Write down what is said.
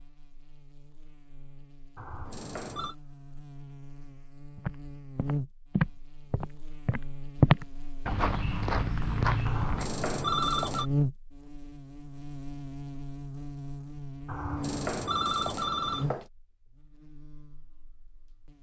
(no speech)